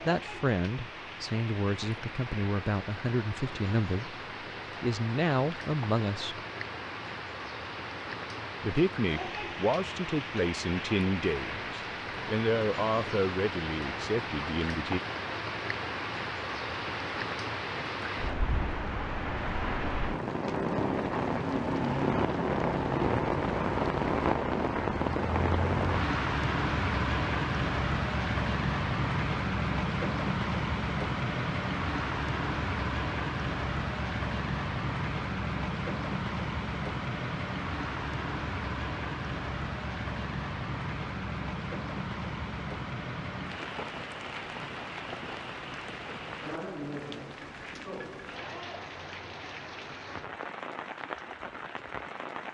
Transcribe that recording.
That friend, saying the words as if the company were about 150 in number, is now among us. The picnic was to take place in 10 days, and though Arthur readily accepted the invitation,